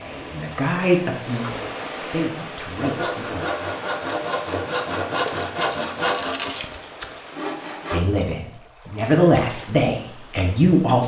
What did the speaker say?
The guys up north, they love to roast the corn. They live it. Nevertheless, they, and you also,